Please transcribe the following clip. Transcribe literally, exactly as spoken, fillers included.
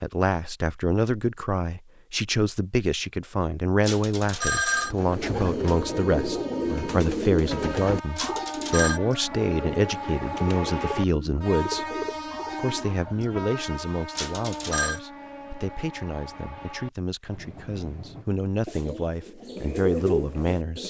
At last, after another good cry, she chose the biggest she could find and ran away laughing to launch her boat amongst the rest. Are the fairies of the garden. They are more staid and educated than those of the fields and woods. Of course they have near relations amongst the wildflowers, but they patronize them and treat them as country cousins who know nothing of life and very little of manners.